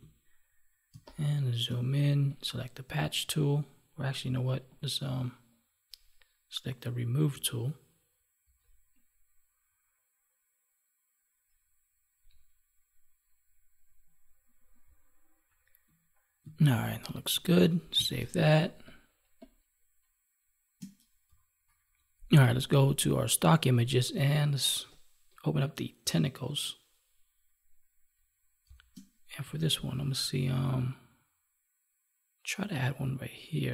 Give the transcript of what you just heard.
And zoom in, select the patch tool. Or actually, you know what? Let's select the remove tool. Alright, that looks good. Save that. Alright, let's go to our stock images and let's open up the tentacles. And for this one, I'm gonna see try to add one right here.